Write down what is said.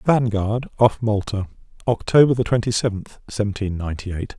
Vanguard off Malta, October the 27th, 1798.